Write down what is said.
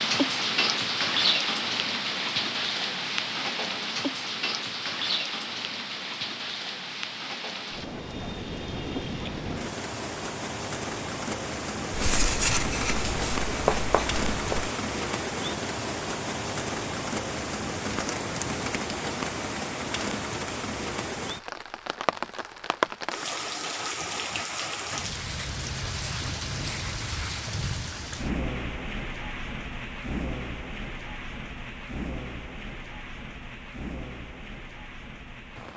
(no speech)